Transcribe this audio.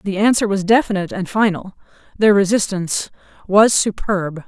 The answer was definite and final. Their resistance was superb.